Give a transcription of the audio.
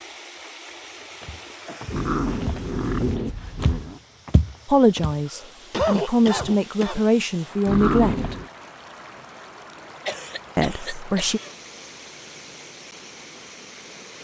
Apologize and promise to make reparation for your neglect. Where she